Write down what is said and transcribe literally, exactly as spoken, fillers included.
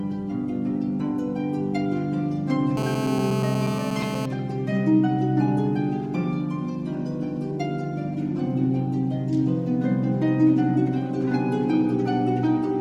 (no speech)